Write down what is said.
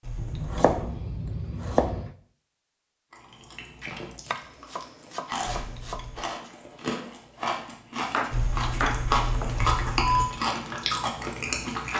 (no speech)